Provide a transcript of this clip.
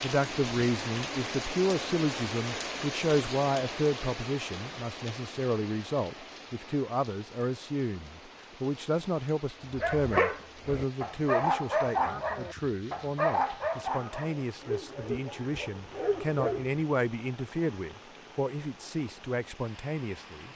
Deductive reasoning is the pure syllogism which shows why a third proposition must necessarily result if two others are assumed, but which does not help us to determine whether the two initial statements are true or not. The spontaneousness of the intuition cannot in any way be interfered with, for if it ceased to act spontaneously,